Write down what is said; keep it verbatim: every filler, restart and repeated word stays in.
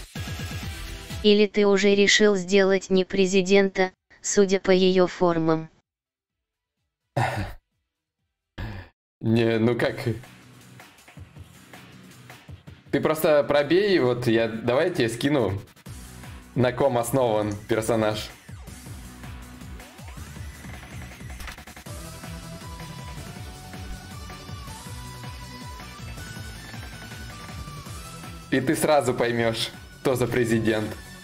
Или ты уже решил сделать не президента, судя по ее формам? Не, ну как... Ты просто пробей, вот я... Давай я тебе скину, на ком основан персонаж. И ты сразу поймешь, кто за президент.